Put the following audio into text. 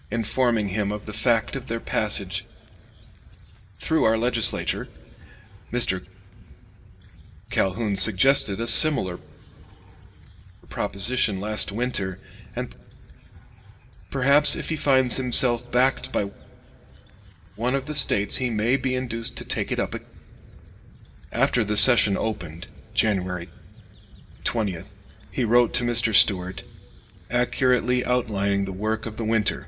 informing him of the fact of their passage through our legislature. Mr. Calhoun suggested a similar proposition last winter, and perhaps if he finds himself backed by one of the states he may be induced to take it up again. After the session opened, January 20th, he wrote to Mr. Stuart, accurately outlining the work of the winter.